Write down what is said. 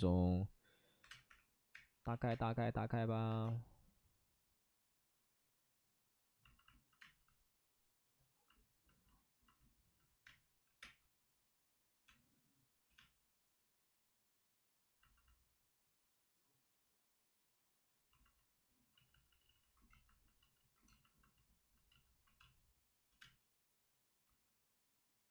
中，大概吧。